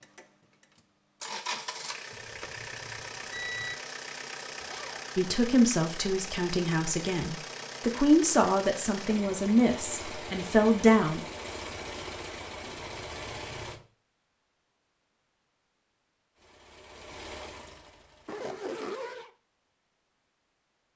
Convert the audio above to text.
He took himself to his counting-house again. The Queen saw that something was amiss, and fell down.